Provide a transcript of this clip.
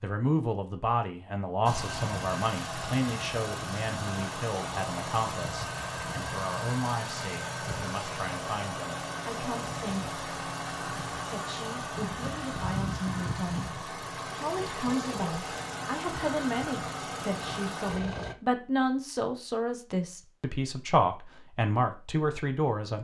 The removal of the body and the loss of some of our money plainly show that the man whom we killed had an accomplice, and for our own lives' sake, we must try and find him. I can't think, said she, with beauty violence in her tone. How it comes about, I have had a many, said she, sobbing, but none so sore as this. A piece of chalk, and marked 2 or 3 doors